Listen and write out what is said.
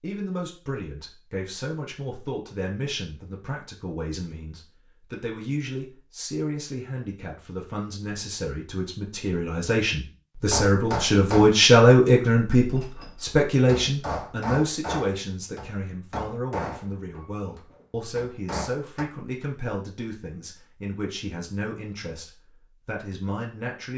Even the most brilliant gave so much more thought to their mission than the practical ways and means that they were usually seriously handicapped for the funds necessary to its materialization. The cerebral should avoid shallow, ignorant people, speculation, and those situations that carry him farther away from the real world. Also, he is so frequently compelled to do things in which he has no interest that his mind naturally